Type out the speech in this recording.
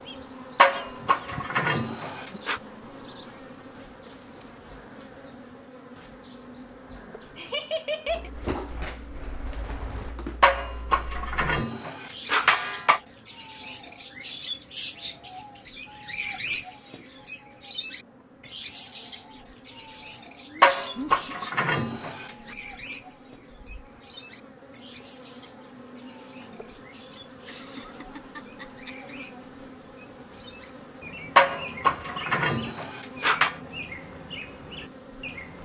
(no speech)